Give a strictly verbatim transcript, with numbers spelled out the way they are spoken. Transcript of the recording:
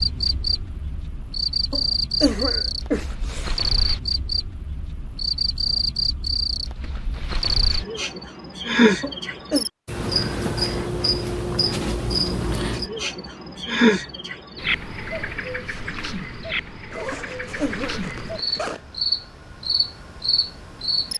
(no speech)